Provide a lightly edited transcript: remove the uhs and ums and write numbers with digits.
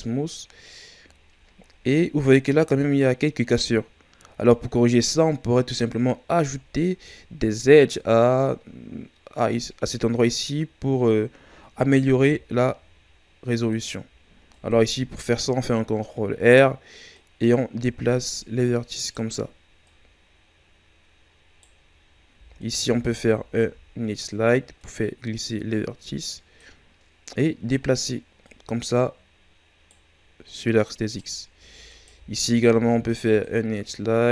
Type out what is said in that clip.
Smooth. Et vous voyez que là quand même il y a quelques cassures. Alors pour corriger ça, on pourrait tout simplement ajouter des edges à cet endroit ici pour améliorer la résolution. Alors ici pour faire ça, on fait un CTRL R et on déplace les vertices comme ça. Ici on peut faire un edge slide pour faire glisser les vertices et déplacer comme ça sur l'axe des X. Ici également on peut faire un edge slide.